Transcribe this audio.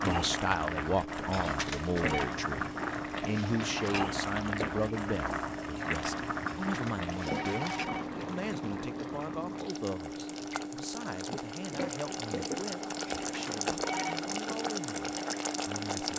In this style they walked on to the mulberry tree, in whose shade Simon's brother Ben was resting. "Oh, never mind the money, Bill. The old man's going to take the bark off both of us. Besides, with the hand I helped him with, I should have helped him on his own." "Oh, that's